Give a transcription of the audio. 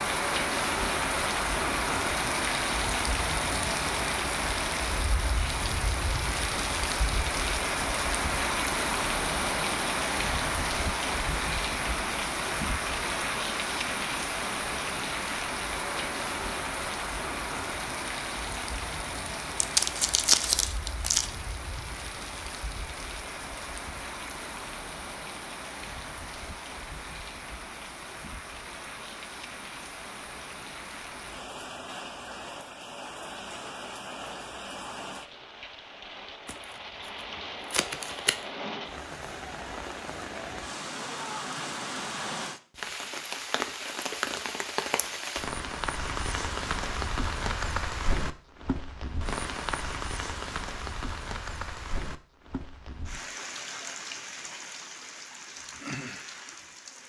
(no speech)